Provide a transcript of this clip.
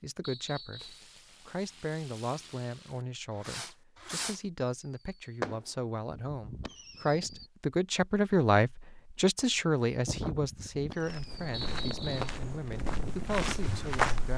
is the Good Shepherd, Christ bearing the lost lamb on his shoulder, just as he does in the picture you love so well at home. Christ, the Good Shepherd of your life, just as surely as he was the Savior and friend of these men and women who fell asleep so long ago.